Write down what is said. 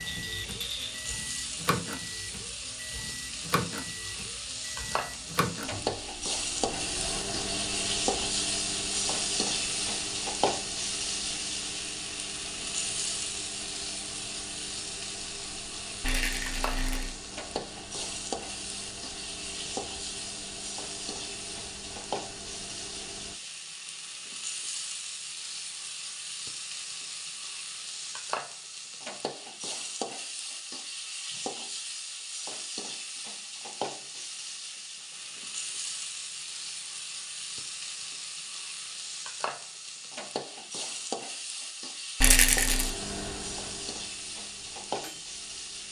(no speech)